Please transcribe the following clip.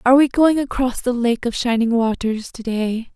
Are we going across the lake of shining waters today?